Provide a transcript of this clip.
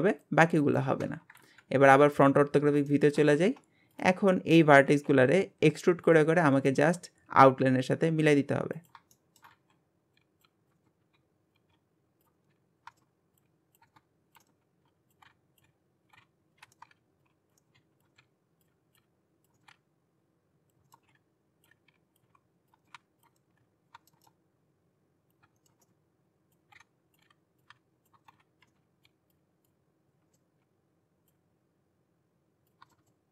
হবে, বাকিগুলো হবে না। এবার আবার ফ্রন্ট অর্থোগ্রাফিক ভিতে চলে যাই। এখন এই ভার্টেক্সগুলারে এক্সট্রুড করে করে আমাকে জাস্ট আউটলাইনের সাথে মিলাই দিতে হবে।